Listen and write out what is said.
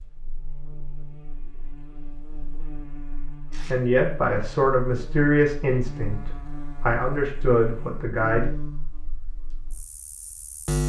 And yet, by a sort of mysterious instinct, I understood what the guide